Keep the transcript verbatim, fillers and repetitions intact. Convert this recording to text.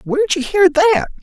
Where'd you hear that?